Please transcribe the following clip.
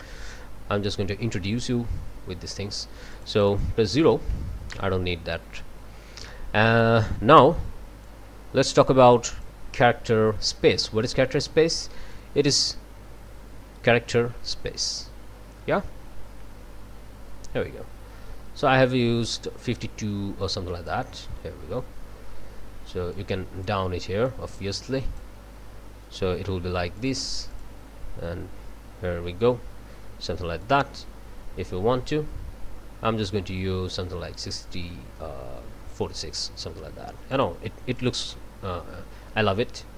I'm just going to introduce you with these things. So press 0. I don't need that. Now let's talk about character space. What is character space? It is character space. Yeah, here we go. So I have used 52 or something like that. Here we go. So you can down it here, obviously. So it will be like this, and here we go, something like that. If you want to, I'm just going to use something like 46, something like that. I know it looks I love it.